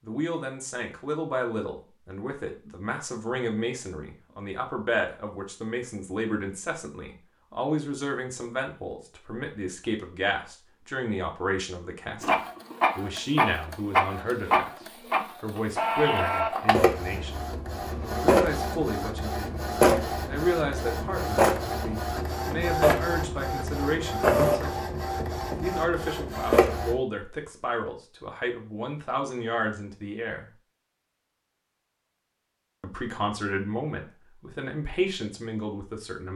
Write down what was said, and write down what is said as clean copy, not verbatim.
The wheel then sank little by little, and with it the massive ring of masonry, on the upper bed of which the masons labored incessantly, always reserving some vent holes to permit the escape of gas during the operation of the casting. It was she now who was on her defense, her voice quivering in indignation. I realized fully what you did. I realized that part of it may have been urged by consideration for myself. These artificial clouds have rolled their thick spirals to a height of 1,000 yards into the air. A preconcerted moment, with an impatience mingled with a certain